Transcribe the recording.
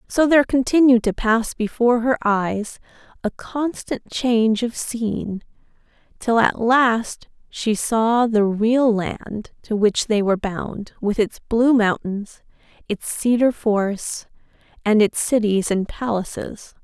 So there continued to pass before her eyes a constant change of scene, till at last she saw the real land to which they were bound, with its blue mountains, its cedar forests, and its cities and palaces.